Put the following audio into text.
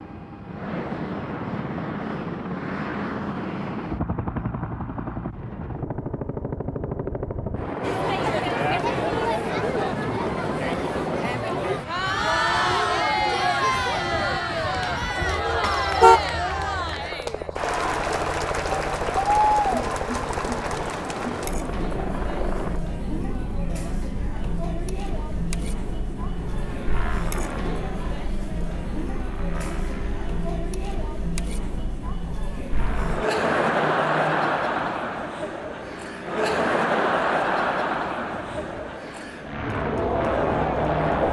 (no speech)